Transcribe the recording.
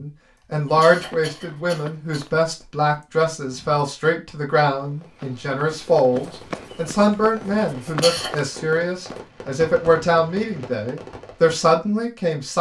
and large-waisted women whose best black dresses fell straight to the ground in generous folds, and sunburnt men who looked as serious as if it were town meeting day, there suddenly came